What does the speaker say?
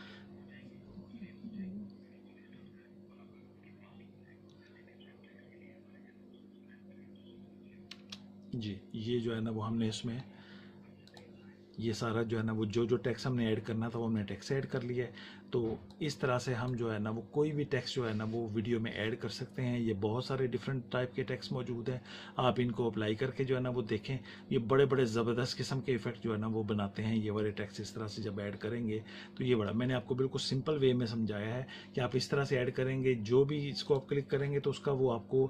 जी। ये जो है ना वो हमने इसमें ये सारा जो है ना वो जो टेक्स्ट हमने ऐड करना था वो हमने टेक्स्ट ऐड कर लिया है। तो इस तरह से हम जो है ना वो कोई भी टेक्स्ट जो है ना वो वीडियो में ऐड कर सकते हैं। ये बहुत सारे डिफरेंट टाइप के टेक्स्ट मौजूद हैं, आप इनको अप्लाई करके जो है ना वो देखें। ये बड़े बड़े ज़बरदस्त किस्म के इफेक्ट जो है ना वो बनाते हैं। ये वाले टेक्स्ट इस तरह से जब ऐड करेंगे तो ये बड़ा, मैंने आपको बिल्कुल सिंपल वे में समझाया है कि आप इस तरह से ऐड करेंगे। जो भी इसको आप क्लिक करेंगे तो उसका वो आपको